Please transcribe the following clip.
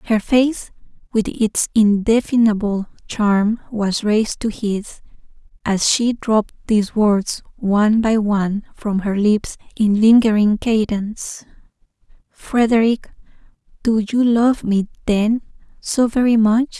Her face, with its indefinable charm, was raised to his as she dropped these words one by one from her lips in lingering cadence. "Frederick, do you love me then so very much?"